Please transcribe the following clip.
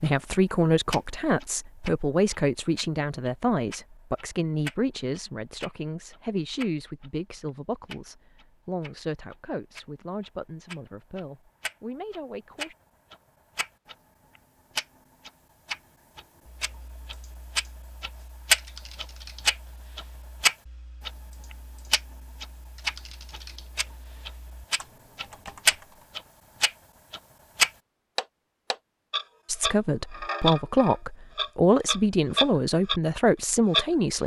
They have three-cornered cocked hats, purple waistcoats reaching down to their thighs, buckskin knee breeches, red stockings, heavy shoes with big silver buckles, long surtout coats with large buttons of mother of pearl. We made our way cautiously. Covered. 12 o'clock. All its obedient followers opened their throats simultaneously.